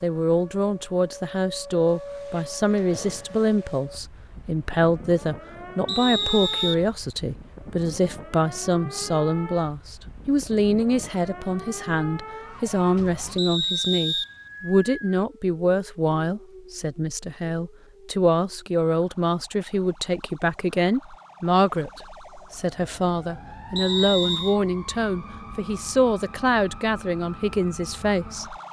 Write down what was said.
They were all drawn towards the house door by some irresistible impulse, impelled thither not by a poor curiosity, but as if by some solemn blast. He was leaning his head upon his hand, his arm resting on his knee. "Would it not be worth while," said Mr. Hale, "to ask your old master if he would take you back again?" "Margaret," said her father, in a low and warning tone, for he saw the cloud gathering on Higgins's face.